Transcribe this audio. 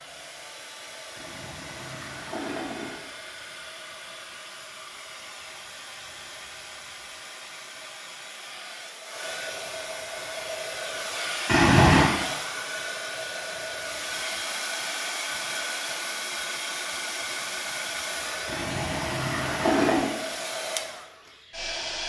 (no speech)